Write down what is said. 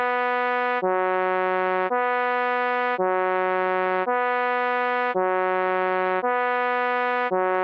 (no speech)